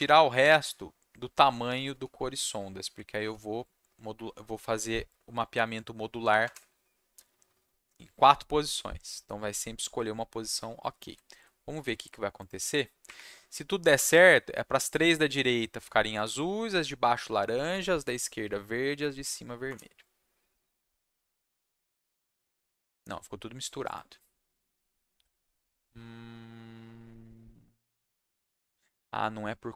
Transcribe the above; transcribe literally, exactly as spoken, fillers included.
tirar o resto do tamanho do Corisondas, porque aí eu vou, eu vou fazer o mapeamento modular em quatro posições. Então, vai sempre escolher uma posição ok. Vamos ver o que, que vai acontecer. Se tudo der certo, é para as três da direita ficarem azuis, as de baixo laranja, as da esquerda verde e as de cima vermelho. Não, ficou tudo misturado. Hum... Ah, não é por